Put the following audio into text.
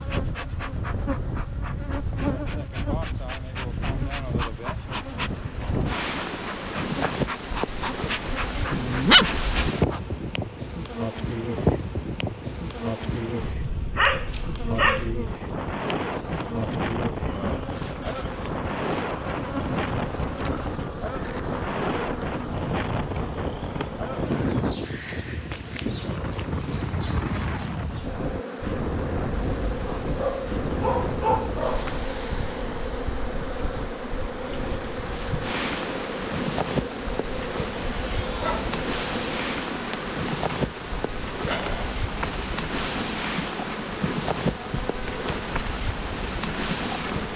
Second box on, maybe we'll calm down a little bit.